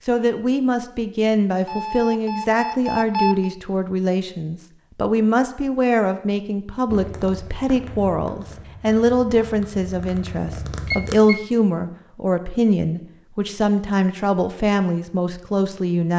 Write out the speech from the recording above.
So that we must begin by fulfilling exactly our duties toward relations, but we must beware of making public those petty quarrels and little differences of interest, of ill humor or opinion, which sometimes trouble families most closely united.